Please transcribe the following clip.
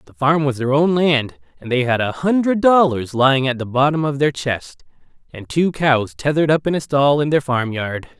The farm was their own land, and they had $100 lying at the bottom of their chest, and 2 cows tethered up in a stall in their farmyard.